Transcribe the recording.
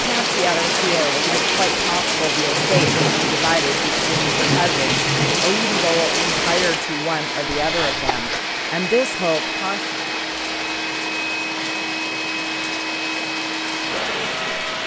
can't see out of this area, it is quite possible the estate will be divided between the cousins, or even go entire to one or the other of them. And this hope possibly